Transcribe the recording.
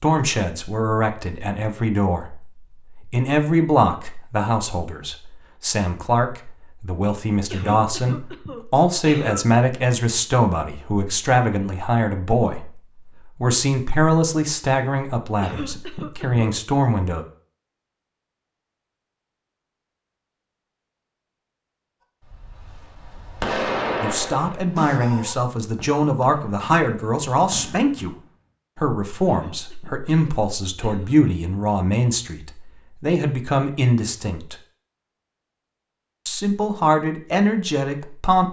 Storm sheds were erected at every door. In every block the householders, Sam Clark, the wealthy Mr. Dawson, all save asthmatic Ezra Stowbody, who extravagantly hired a boy, were seen perilously staggering up ladders, carrying storm windows. You stop admiring yourself as the Joan of Arc of the hired girls, or I'll spank you. Her reforms, her impulses toward beauty in raw Main Street, they had become indistinct. Simple-hearted, energetic, pompous.